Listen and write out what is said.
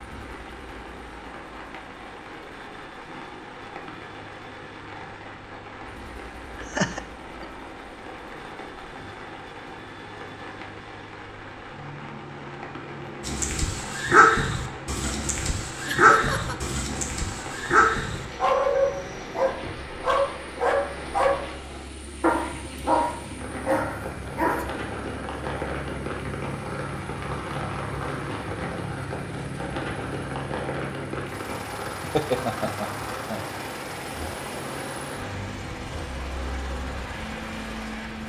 (no speech)